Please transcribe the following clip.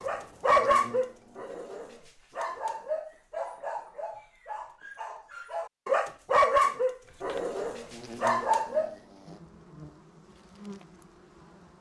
(no speech)